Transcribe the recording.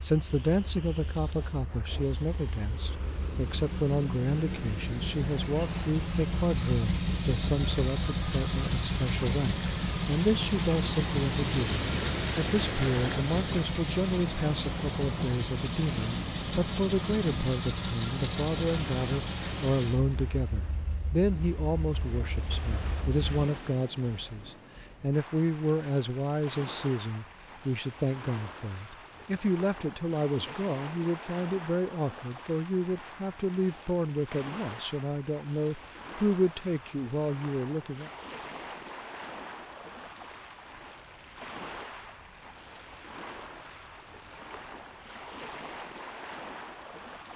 Since the dancing of the Kappa Kappa she has never danced, except when on grand occasions she has walked through the quadrille with some selected partner of special rank, and this she does simply as a duty. At this period the Marquis will generally pass a couple of days at the deanery, but for the greater part of the time the father and daughter are alone together. Then he almost worships her. It is one of God's mercies, and if we were as wise as Susan, we should thank God for it. If you left it till I was gone, you would find it very awkward, for you would have to leave Thornwick at once, and I don't know who would take you while you were looking at.